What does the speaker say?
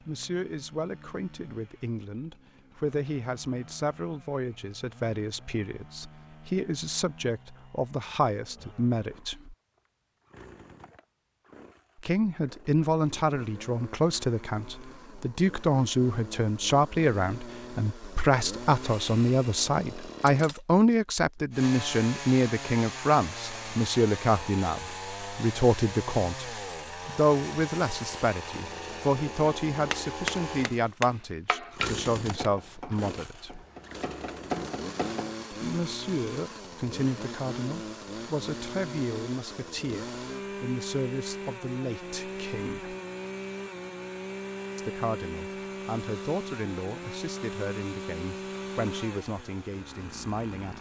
Monsieur is well acquainted with England, whither he has made several voyages at various periods. He is a subject of the highest merit. King had involuntarily drawn close to the Count. The Duc d'Anjou had turned sharply around and pressed Athos on the other side. "I have only accepted the mission near the King of France, Monsieur le Cardinal," retorted the Comte, though with less asperity, for he thought he had sufficiently the advantage to show himself moderate. "Monsieur," continued the Cardinal, "was a Treville musketeer in the service of the late King." The Cardinal and her daughter-in-law assisted her in the game when she was not engaged in smiling at